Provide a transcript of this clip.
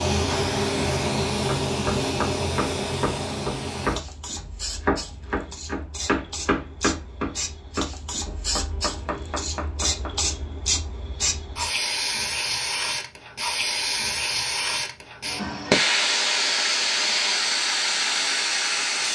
(no speech)